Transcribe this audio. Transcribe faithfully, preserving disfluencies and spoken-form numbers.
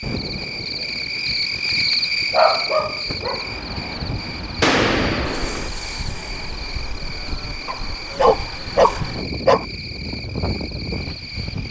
(no speech)